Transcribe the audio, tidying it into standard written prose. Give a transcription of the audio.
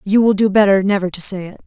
You will do better never to say it.